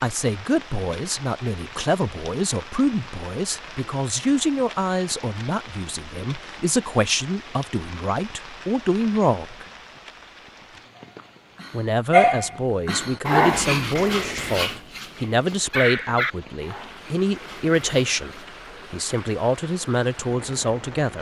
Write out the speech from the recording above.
I say good boys, not merely clever boys or prudent boys, because using your eyes or not using them is a question of doing right or doing wrong. Whenever, as boys, we committed some boyish fault, he never displayed outwardly any irritation. He simply altered his manner towards us altogether.